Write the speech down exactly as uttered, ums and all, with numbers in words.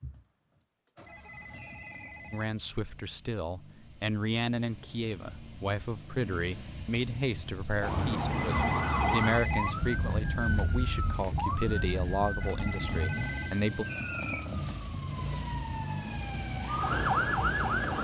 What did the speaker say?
ran swifter still, and Rhiannon and Kieva, wife of Pryderi, made haste to prepare a feast for them. The Americans frequently term what we should call cupidity a laudable industry, and they believe